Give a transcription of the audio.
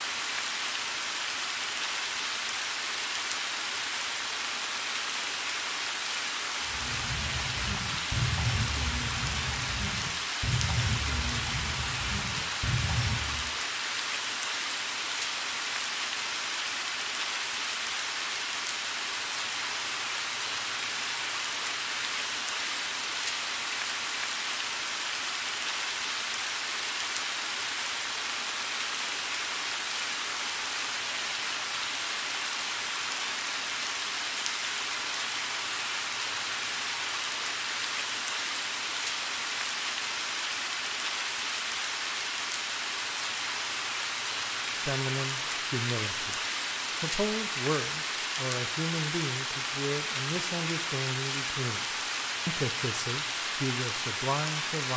Feminine humility. Suppose words or a human being to create a misunderstanding between us. Antithesis to the sublime survival.